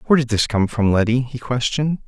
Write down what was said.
"Where did this come from, Letty?" he questioned.